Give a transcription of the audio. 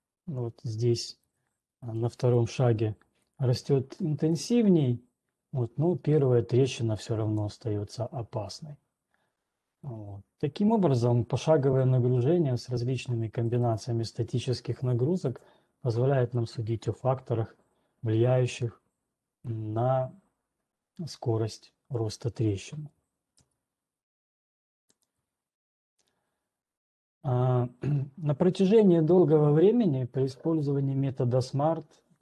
Вот здесь на втором шаге растет интенсивней, вот, но первая трещина все равно остается опасной. Вот. Таким образом, пошаговое нагружение с различными комбинациями статических нагрузок позволяет нам судить о факторах, влияющих на скорость роста трещины. На протяжении долгого времени при использовании метода SMART